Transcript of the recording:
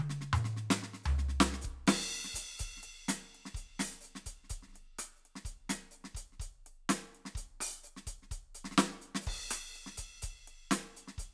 (no speech)